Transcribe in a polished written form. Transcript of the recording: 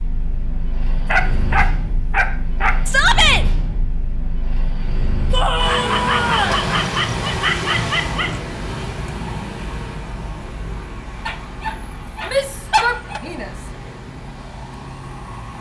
Stop it! Mr. Penis.